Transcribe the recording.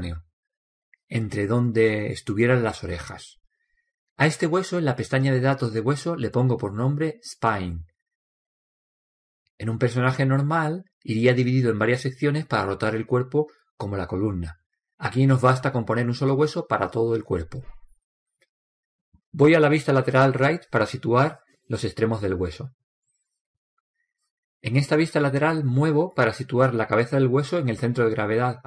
entre donde estuvieran las orejas. A este hueso en la pestaña de datos de hueso le pongo por nombre spine. En un personaje normal iría dividido en varias secciones para rotar el cuerpo como la columna. Aquí nos basta con poner un solo hueso para todo el cuerpo. Voy a la vista lateral right para situar los extremos del hueso. En esta vista lateral muevo para situar la cabeza del hueso en el centro de gravedad